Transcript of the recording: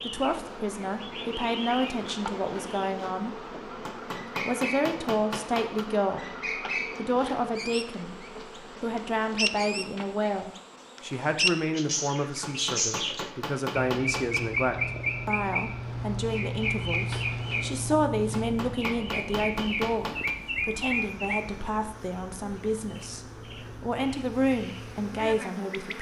The 12th prisoner, who paid no attention to what was going on, was a very tall, stately girl, the daughter of a deacon, who had drowned her baby in a well. She had to remain in the form of a sea serpent because of Dionysia's neglect. While, and during the intervals, she saw these men looking in at the open door, pretending they had to pass there on some business, or enter the room and gaze on her with